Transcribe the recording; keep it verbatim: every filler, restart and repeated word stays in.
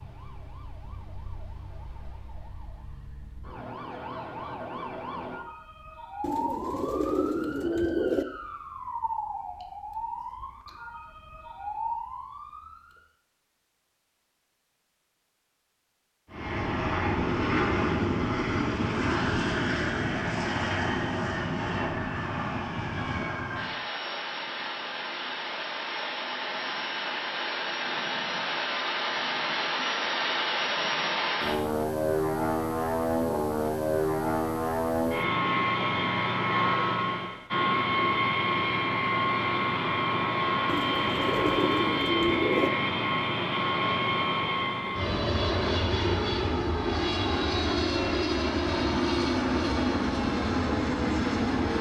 (no speech)